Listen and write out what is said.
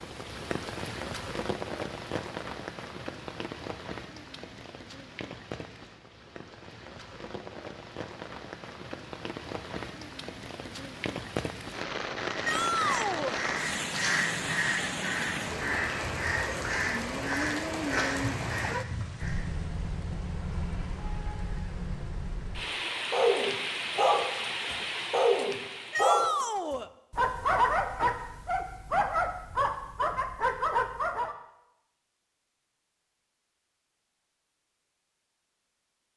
(no speech)